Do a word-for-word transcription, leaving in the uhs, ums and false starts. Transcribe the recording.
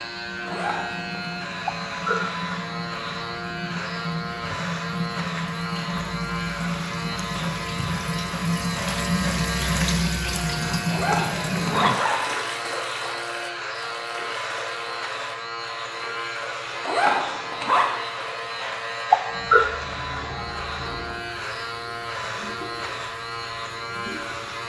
(no speech)